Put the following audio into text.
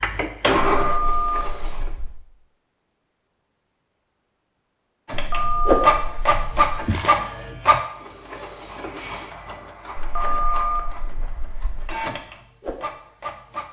(no speech)